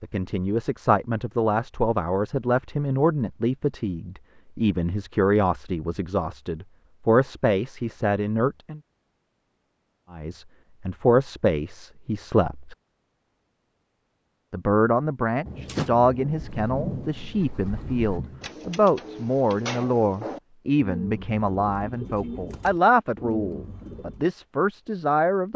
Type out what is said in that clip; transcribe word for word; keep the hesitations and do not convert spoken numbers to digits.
The continuous excitement of the last twelve hours had left him inordinately fatigued. Even his curiosity was exhausted. For a space he sat inert and eyes, and for a space he slept. The bird on the branch, the dog in his kennel, the sheep in the field, the boats moored in the Loire, even became alive and vocal. I laugh at rule, but this first desire of